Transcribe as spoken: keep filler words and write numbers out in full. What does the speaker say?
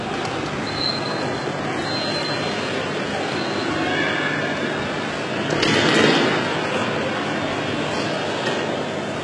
(no speech)